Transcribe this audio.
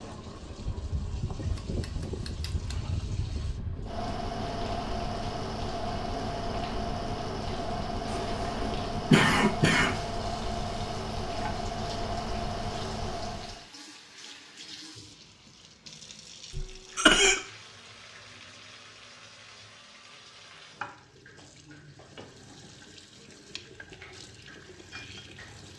(no speech)